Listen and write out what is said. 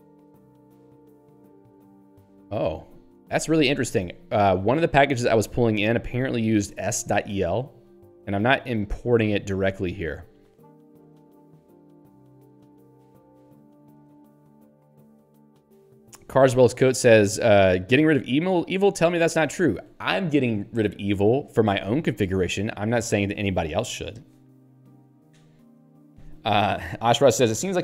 Oh, that's really interesting. One of the packages I was pulling in apparently used s.el, and I'm not importing it directly here. Carswell's Coat says, getting rid of evil, tell me that's not true. I'm getting rid of evil for my own configuration. I'm not saying that anybody else should. Ashra says, it seems like